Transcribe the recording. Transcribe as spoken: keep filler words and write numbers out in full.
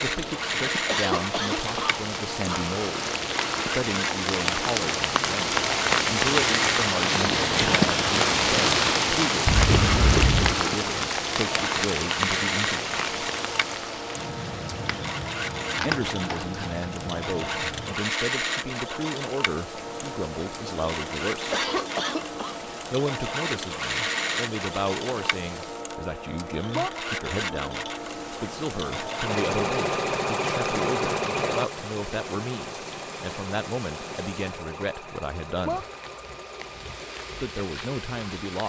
The thicket stretched down from the top of one of the sandy knolls, spreading over a hollow on the bank, until it reached the margin of the broad river bed, through which the East River River takes its way into the interior. Anderson was in command of my boat, and instead of keeping the crew in order, he grumbled as loud as the worst. No one took notice of me, only the bow oar saying, "Is that you, Jim? Keep your head down." But Silver, from the other boat, looked sharply over, about to know if that were me, and from that moment I began to regret what I had done. But there was no time to be lost.